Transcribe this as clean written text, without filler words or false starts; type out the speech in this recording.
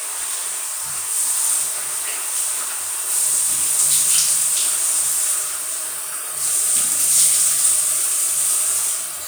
(no speech)